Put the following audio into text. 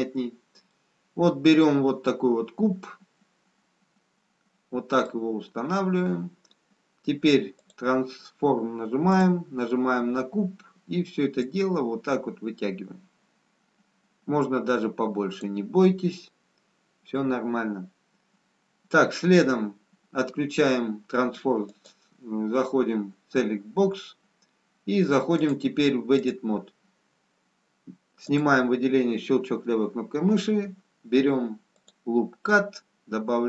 Вот берем вот такой вот куб. Вот так его устанавливаем. Теперь трансформ нажимаем. Нажимаем на куб. И все это дело вот так вот вытягиваем. Можно даже побольше, не бойтесь. Все нормально. Так, следом отключаем трансформ. Заходим в Select Box. И заходим теперь в Edit Mode. Снимаем выделение, щелчок левой кнопкой мыши. Берем Loop Cut. Добавляем.